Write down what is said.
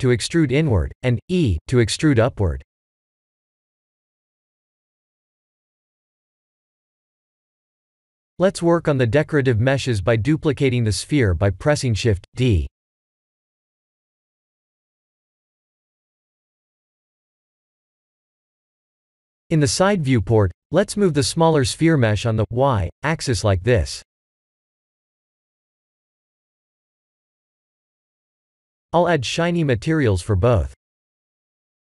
to extrude inward, and e, to extrude upward. Let's work on the decorative meshes by duplicating the sphere by pressing Shift-D. In the side viewport, let's move the smaller sphere mesh on the Y-axis like this. I'll add shiny materials for both.